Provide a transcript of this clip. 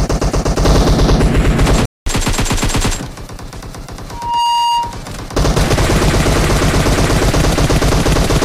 (no speech)